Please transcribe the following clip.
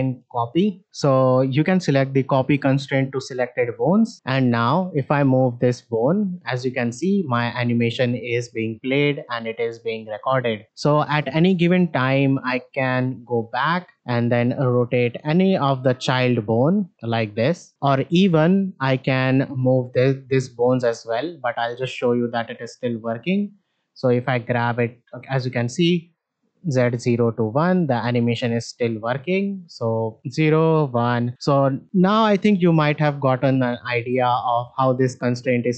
copy. So you can select the copy constraint to selected bones. And now if I move this bone, as you can see, my animation is being played and it is being recorded. So at any given time, I can go back and then rotate any of the child bone like this, or even I can move this bones as well, but I'll just show you that it is still working. So if I grab it, as you can see, Z0 to 1, the animation is still working. So 0, 1. So now I think you might have gotten an idea of how this constraint is